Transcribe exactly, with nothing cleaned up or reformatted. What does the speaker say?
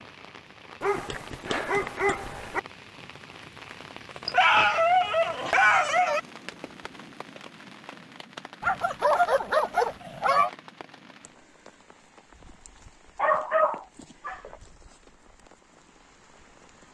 (no speech)